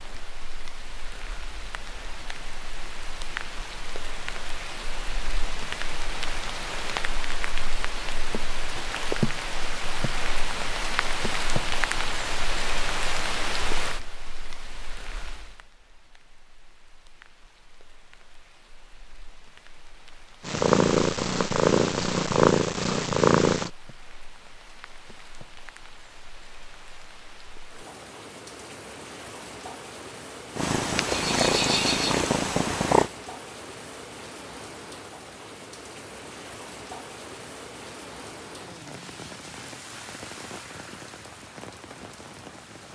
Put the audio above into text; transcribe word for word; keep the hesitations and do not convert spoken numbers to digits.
(no speech)